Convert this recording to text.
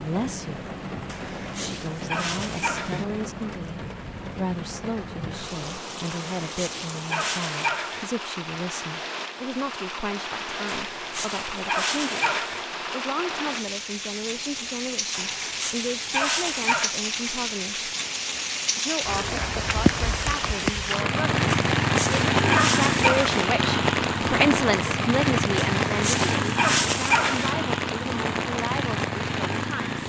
Bless you. She goes on as steadily as can be, rather slow to her swing, and her head a bit on the one side, as if she were listening. It is not to be quenched by time, or by political changes. It is long transmitted from generation to generation, engaged fiercely against its ancient progenies. It is no office but thought for saturating the world purpose. It is a past aspiration which, for insolence, malignity, and vendidity, is not unrivaled even amongst the rivals of these modern times.